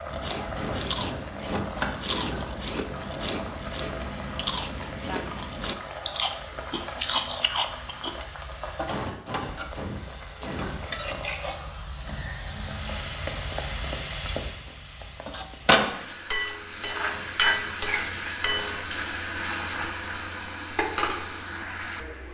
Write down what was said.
(no speech)